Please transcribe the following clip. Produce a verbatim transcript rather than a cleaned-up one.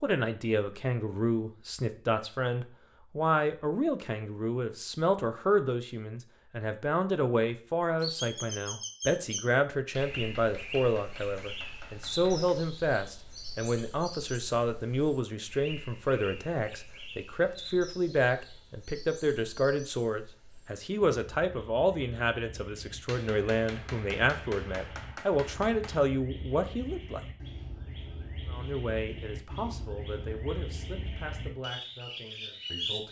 "What an idea of a kangaroo!" sniffed Dot's friend. "Why, a real kangaroo would have smelt or heard those humans, and have bounded away far out of sight by now." Betsy grabbed her champion by the forelock, however, and so held him fast, and when the officers saw that the mule was restrained from further attacks, they crept fearfully back and picked up their discarded swords. As he was a type of all the inhabitants of this extraordinary land whom they afterward met, I will try to tell you what he looked like. On their way, it is possible that they would have slipped past the blacks without danger.